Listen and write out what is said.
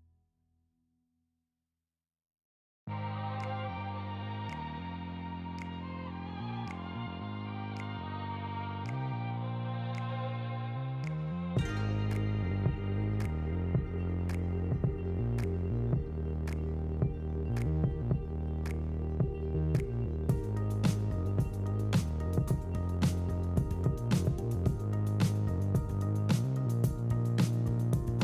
(no speech)